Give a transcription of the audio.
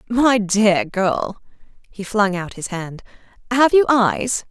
My dear girl," he flung out his hand, "have you eyes?